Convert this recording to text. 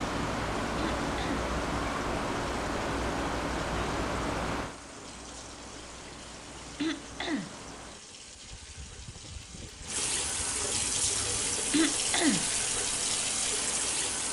(no speech)